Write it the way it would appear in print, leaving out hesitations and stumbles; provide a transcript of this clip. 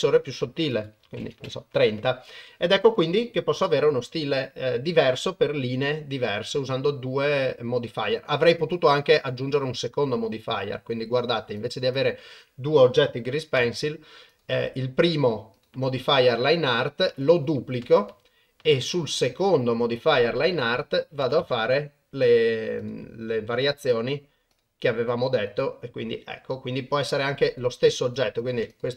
più sottile, quindi non so, 30, ed ecco quindi che posso avere uno stile diverso per linee diverse usando 2 modifier. Avrei potuto anche aggiungere un secondo modifier, quindi guardate, invece di avere 2 oggetti Grease Pencil, il primo modifier Line Art lo duplico e sul secondo modifier Line Art vado a fare le variazioni che avevamo detto, e quindi ecco, quindi può essere anche lo stesso oggetto, quindi questo